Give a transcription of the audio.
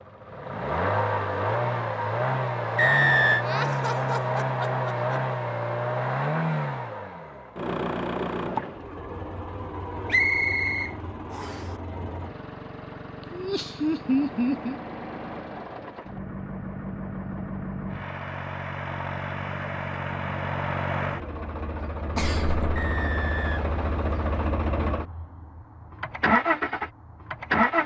(no speech)